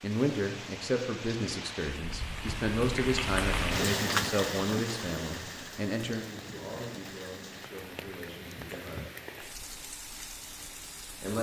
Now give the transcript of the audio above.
In winter, except for business excursions, he spent most of his time at home making himself one with his family and entering into all the details of his relations with their mother.